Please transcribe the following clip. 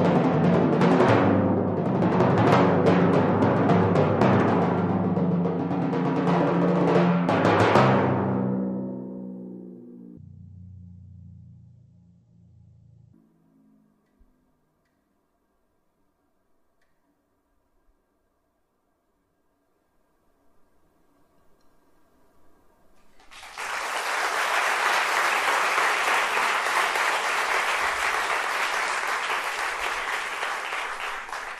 (no speech)